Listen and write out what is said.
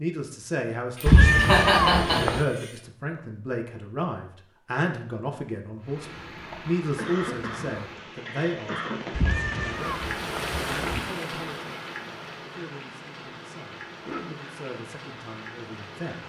Needless to say, Harris thought he heard that Mr. Franklin Blake had arrived and had gone off again on horseback. Needless also to say that they asked serve a second time over the event.